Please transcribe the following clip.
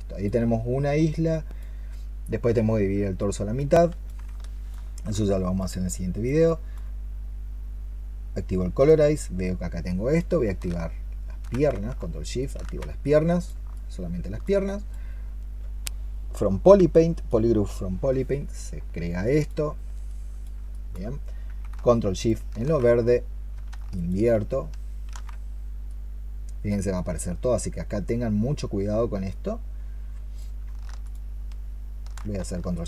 Ahí tenemos una isla. Después tenemos que dividir el torso a la mitad. Eso ya lo vamos a hacer en el siguiente video. Activo el Colorize. Veo que acá tengo esto. Voy a activar las piernas. Control Shift. Activo las piernas. Solamente las piernas. From Polypaint. Polygroup from Polypaint. Se crea esto. Bien. Control Shift en lo verde. Invierto. Fíjense, va a aparecer todo. Así que acá tengan mucho cuidado con esto. Voy a hacer Control